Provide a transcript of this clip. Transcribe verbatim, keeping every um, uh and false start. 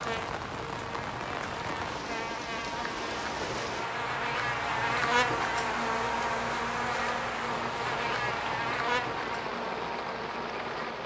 (no speech)